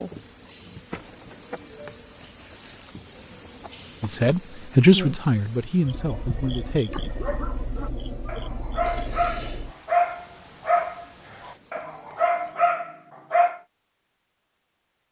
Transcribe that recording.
he said, had just retired, but he himself was going to take.